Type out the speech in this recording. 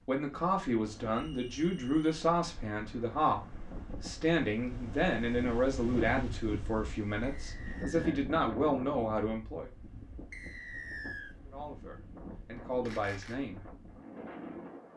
When the coffee was done, the Jew drew the saucepan to the hob, standing then in an irresolute attitude for a few minutes, as if he did not well know how to employ it. Oliver, and called him by his name.